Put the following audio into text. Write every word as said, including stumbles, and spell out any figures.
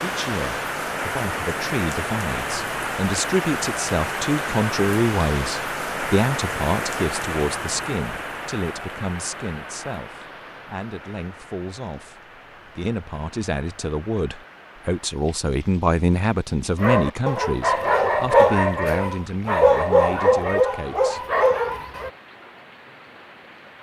Each year, the bark of a tree divides and distributes itself two contrary ways. The outer part gives towards the skin till it becomes skin itself, and at length falls off. The inner part is added to the wood. Oats are also eaten by the inhabitants of many countries, after being ground into meal and made into oat cakes.